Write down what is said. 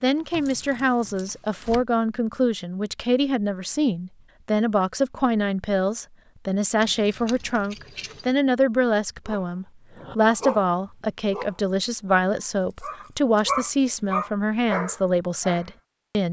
Then came Mr. Howells's A Foregone Conclusion, which Katy had never seen, then a box of quinine pills, then a sachet for her trunk, then another burlesque poem, last of all a cake of delicious violet soap to wash the sea smell from her hands, the label said.